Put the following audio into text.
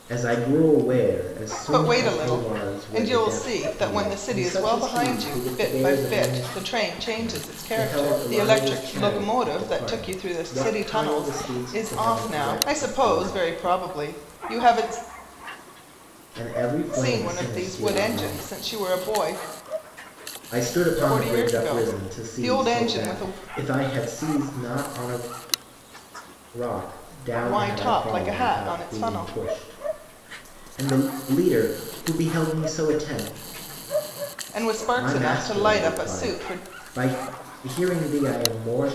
As I grew aware, but wait a little, and you will see that when the city is well behind you, bit by bit, the train changes its character. The electric locomotive that took you through the city tunnels is off now. I suppose, very probably, you haven't seen one of these wood engines since you were a boy. I stood upon 40 years ago. The old engine with a... If I had seized not on a rock, down wide top like a hat on its funnel. And the leader, who beheld me so attentive, and with sparks enough to light up a suit for... By hearing thee, I am more